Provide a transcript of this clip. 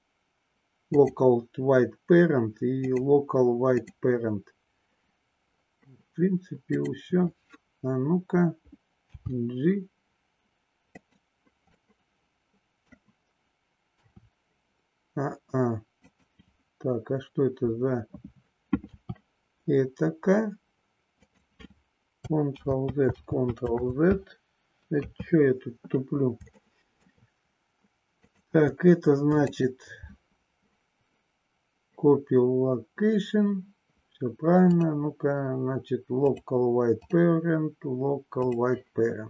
local white parent и local white parent. В принципе, все. А ну-ка, G. Так, а что это за этака? Ctrl-Z, Ctrl-Z. Это что я тут туплю? Так, это значит copy location. Все правильно. Ну-ка, значит, local white parent, local white parent.